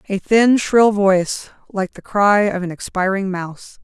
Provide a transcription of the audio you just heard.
A thin, shrill voice, like the cry of an expiring mouse.